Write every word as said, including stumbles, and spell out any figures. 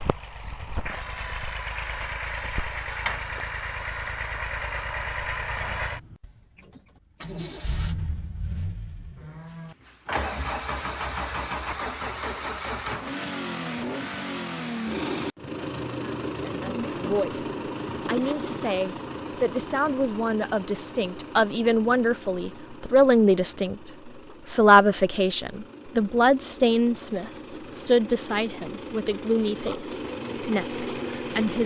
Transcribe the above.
Voice. I mean to say that the sound was one of distinct, of even wonderfully, thrillingly distinct syllabification. The blood-stained smith stood beside him with a gloomy face, neck, and his